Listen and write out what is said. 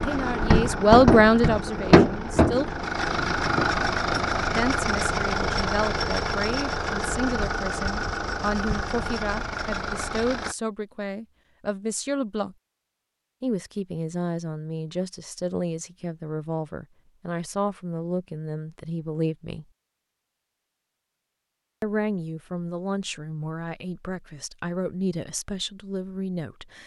Thénardier's well-grounded observation still dense mystery which enveloped that brave and singular person on whom Courfeyrac had bestowed the sobriquet of Monsieur Leblanc. He was keeping his eyes on me just as steadily as he kept the revolver, and I saw from the look in them that he believed me. I rang you from the lunchroom where I ate breakfast. I wrote Nita a special delivery note.